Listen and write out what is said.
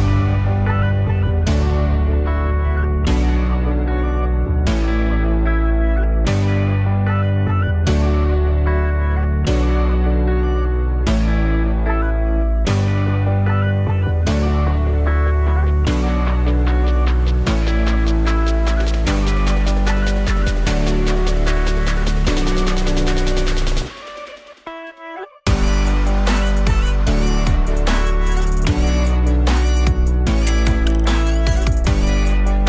(no speech)